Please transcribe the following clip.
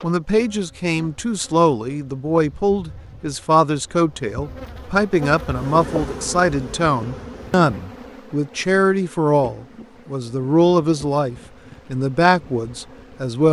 When the pages came too slowly, the boy pulled his father's coattail, piping up in a muffled, excited tone. None, with charity for all, was the rule of his life in the backwoods as well.